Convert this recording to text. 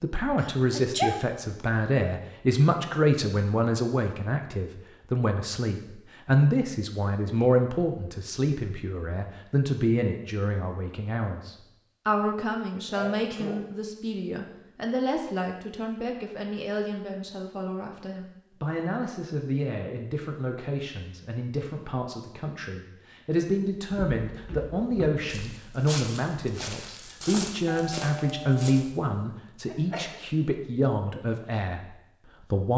The power to resist the effects of bad air is much greater when one is awake and active than when asleep, and this is why it is more important to sleep in pure air than to be in it during our waking hours. Our coming shall make him the speedier, and the less like to turn back if any alien band shall follow after him. By analysis of the air in different locations and in different parts of the country, it has been determined that on the ocean and on the mountain tops, these germs average only 1 to each cubic yard of air. The